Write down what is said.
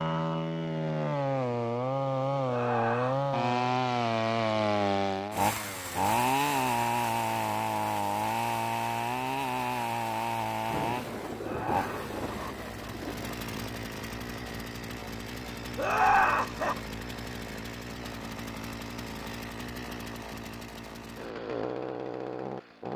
(no speech)